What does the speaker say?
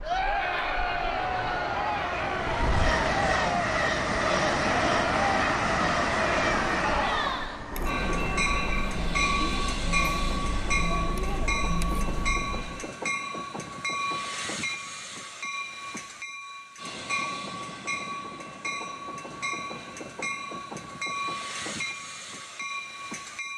(no speech)